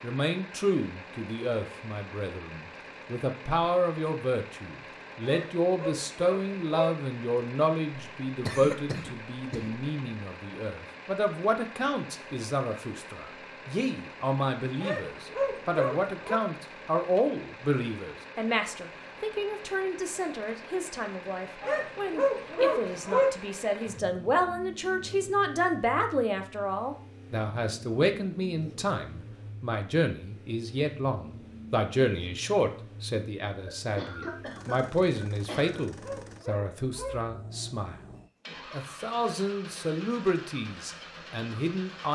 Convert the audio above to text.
Remain true to the earth, my brethren, with the power of your virtue. Let your bestowing love and your knowledge be devoted to be the meaning of the earth. But of what account is Zarathustra? Ye are my believers, but of what account are all believers? And Master, thinking of turning dissenter at his time of life, when, if it is not to be said he's done well in the church, he's not done badly after all. Thou hast awakened me in time. My journey is yet long. Thy journey is short, said the adder sadly. My poison is fatal. Zarathustra smiled. 1,000 salubrities and hidden